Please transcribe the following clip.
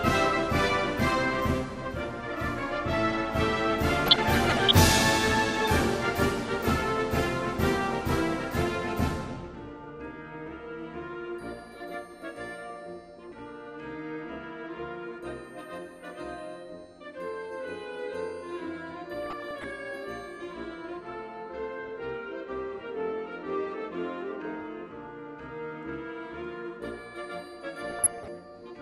(no speech)